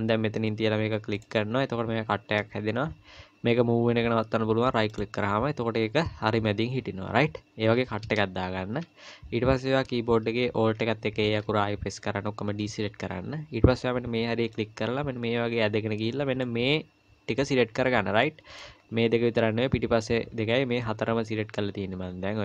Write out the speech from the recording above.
දැන් මෙතනින් තියලා මේක ක්ලික් කරනවා. එතකොට මේක කට් එකක් හැදෙනවා. මේක මූව් වෙන එක නවත්තන්න පුළුවන් රයිට් ක්ලික් කරාම. එතකොට ඒක හරි මැදින් හිටිනවා. රයිට්. ඒ වගේ කට් එකක් දාගන්න. ඊට පස්සේ ඔයා කීබෝඩ් එකේ ඕල්ට් එකත් එක්ක ඒ අකුර ආයෙ ප්‍රෙස් කරන්න ඔක්කොම ඩිසිලෙක්ට් කරන්න. ඊට පස්සේ ඔයා මෙන්න මේ හරිය ක්ලික් කරලා මෙන්න මේ වගේ ඇදගෙන ගිහිල්ලා මෙන්න මේ ටික සිලෙක්ට් කරගන්න. රයිට්. මේ දෙක විතරක් නෙවෙයි පිටිපස්සේ දෙකයි මේ හතරම සිලෙක්ට් කරලා තියෙන්නේ මම දැන්.